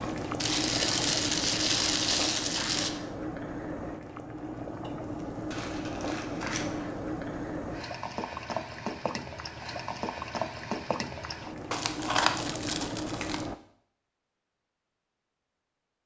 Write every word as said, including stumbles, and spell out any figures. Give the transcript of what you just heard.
(no speech)